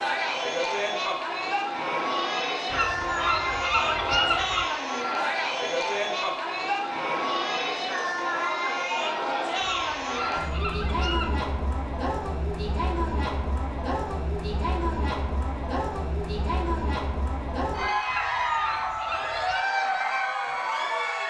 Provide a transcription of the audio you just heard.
(no speech)